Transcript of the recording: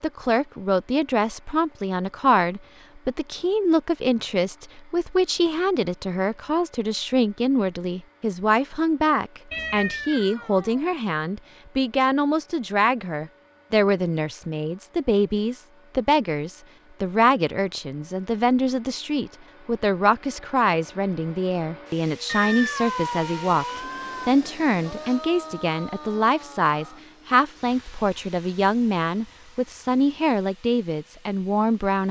The clerk wrote the address promptly on a card, but the keen look of interest with which he handed it to her caused her to shrink inwardly. His wife hung back, and he, holding her hand, began almost to drag her. There were the nursemaids, the babies, the beggars, the ragged urchins, and the vendors of the street, with their raucous cries rending the air and its shining surface as he walked, then turned and gazed again at the life-size, half-length portrait of a young man with sunny hair like David's, and warm brown